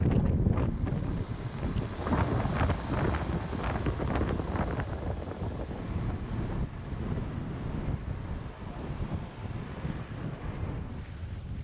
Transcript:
(no speech)